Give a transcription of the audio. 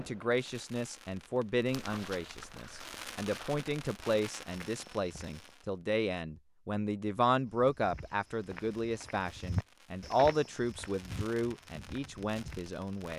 to graciousness and forbidding ungraciousness, and appointing to place and displacing, till day end, when the divan broke up after the goodliest fashion, and all the troops withdrew, and each went his own way.